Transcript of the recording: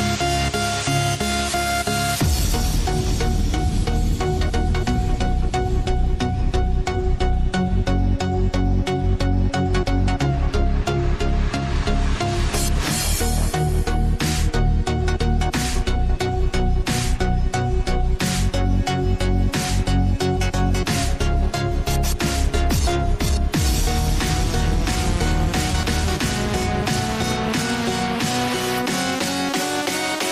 (no speech)